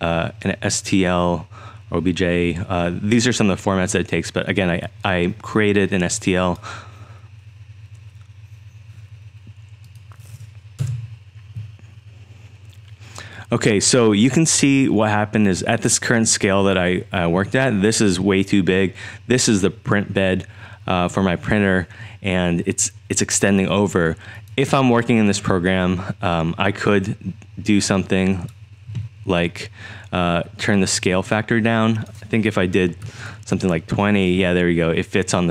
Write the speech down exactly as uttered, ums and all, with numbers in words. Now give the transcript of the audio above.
uh, an S T L, O B J. Uh, these are some of the formats that it takes. But again, I, I created an S T L. Okay, so you can see what happened is at this current scale that I uh, worked at, this is way too big. This is the print bed uh, for my printer, and it's it's extending over. If I'm working in this program, um, I could do something like uh, turn the scale factor down. I think if I did something like twenty, yeah, there you go. It fits on the